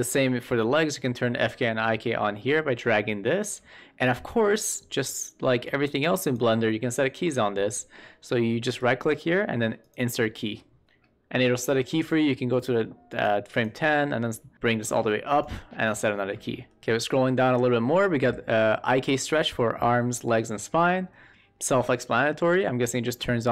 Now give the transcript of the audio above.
The same for the legs, you can turn FK and IK on here by dragging this. And of course, just like everything else in Blender, you can set keys on this. So you just right click here and then insert key. And it'll set a key for you. You can go to the frame 10 and then bring this all the way up and I'll set another key. Okay, we're scrolling down a little bit more. We got IK stretch for arms, legs, and spine. Self-explanatory. I'm guessing it just turns on